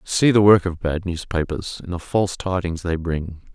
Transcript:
See the work of bad newspapers in the false tidings they bring.